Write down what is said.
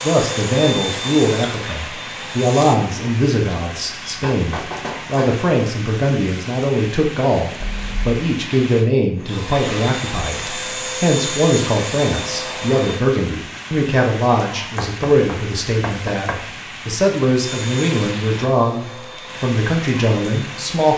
Thus the Vandals ruled Africa, the Alans and Visigoths Spain, while the Franks and Burgundians not only took Gaul, but each gave their name to the part they occupied. Hence one is called France, the other Burgundy. Henry Cabot Lodge was authority for the statement that the settlers of New England were drawn from the country gentlemen, small